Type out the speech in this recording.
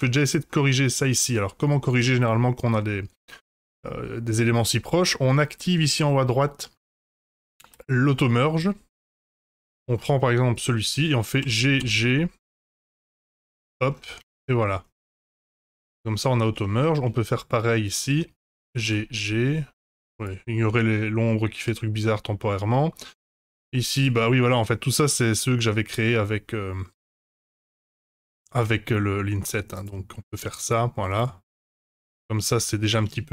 peux déjà essayer de corriger ça ici. Alors comment corriger généralement quand on a des éléments si proches? On active ici en haut à droite l'auto-merge. On prend par exemple celui-ci et on fait GG. Hop, et voilà. Comme ça on a auto-merge. On peut faire pareil ici. GG. Ouais, ignorer l'ombre qui fait trucs bizarres temporairement. Ici, bah oui voilà, en fait tout ça c'est ceux que j'avais créés avec l'inset, hein. Donc on peut faire ça, voilà. Comme ça c'est déjà un petit peu